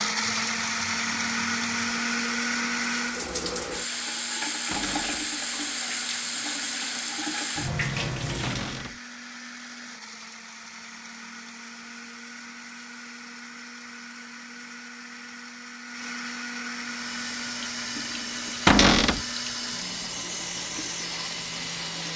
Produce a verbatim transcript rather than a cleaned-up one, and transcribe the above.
(no speech)